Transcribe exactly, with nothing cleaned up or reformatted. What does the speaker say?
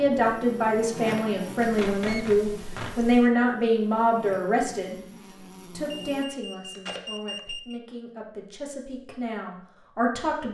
Adopted by this family of friendly women who, when they were not being mobbed or arrested, took dancing lessons or went picnicking up the Chesapeake Canal or talked